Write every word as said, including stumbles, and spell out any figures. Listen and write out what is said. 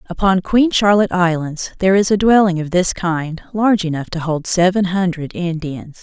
Upon Queen Charlotte Islands, there is a dwelling of this kind, large enough to hold seven hundred Indians.